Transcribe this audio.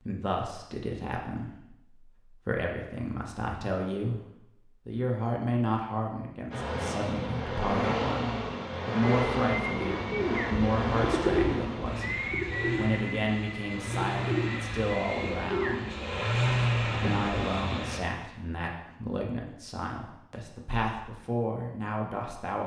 Thus did it happen. For everything must I tell you, that your heart may not harden against the suddenly departed one, but more frightfully and more heart-strangling was it, when it again became silent and still all around, and I alone sat in that malignant silence. As the path before, now dost thou